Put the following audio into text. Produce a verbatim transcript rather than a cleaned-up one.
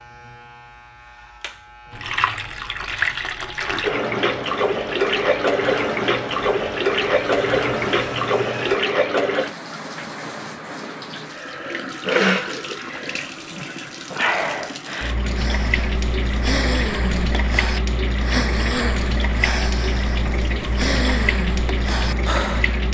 (no speech)